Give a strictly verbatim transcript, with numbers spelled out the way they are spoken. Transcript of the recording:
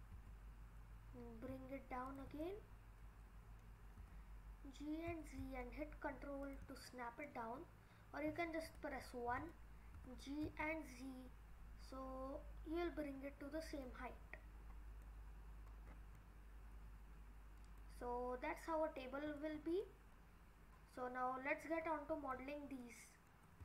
bring it down again, G and Z, and hit Control to snap it down, or you can just press one, G and Z, so you'll bring it to the same height. So that's how a table will be. So now let's get on to modeling these.